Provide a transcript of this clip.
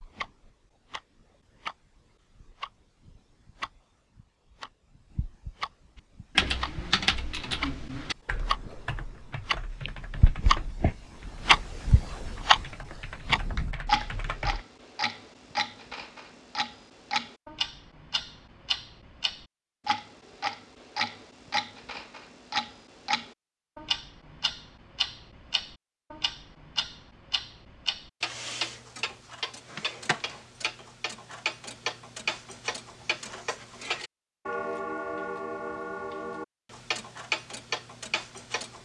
(no speech)